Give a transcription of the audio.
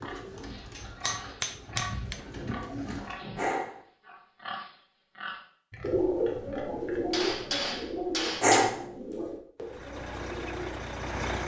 (no speech)